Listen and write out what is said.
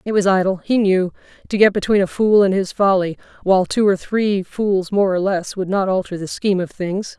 It was idle, he knew, to get between a fool and his folly, while 2 or 3 fools more or less would not alter the scheme of things.